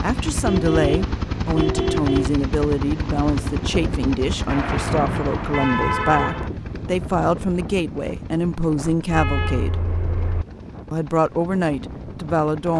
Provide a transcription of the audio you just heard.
After some delay, owing to Tony's inability to balance the chafing dish on Cristoforo Colombo's back, they filed from the gateway, an imposing cavalcade. Had brought overnight to Valedolmo.